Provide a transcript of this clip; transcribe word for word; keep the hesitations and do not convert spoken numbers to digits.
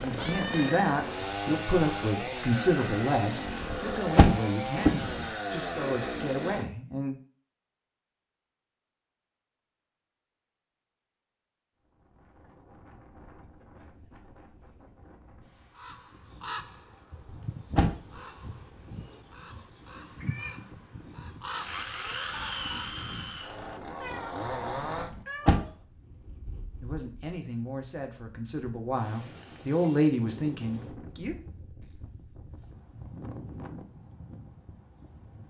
If you can't do that, you'll put up with considerably less. You'll go anywhere you can, just so as to get away. And there wasn't anything more said for a considerable while. The old lady was thinking, you...